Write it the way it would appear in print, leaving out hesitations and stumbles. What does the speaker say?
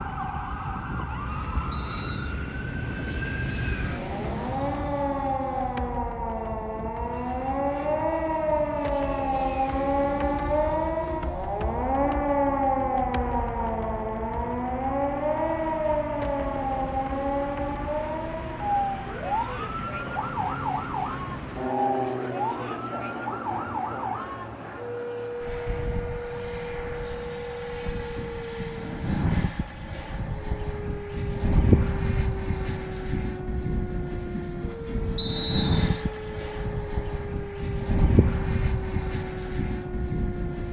(no speech)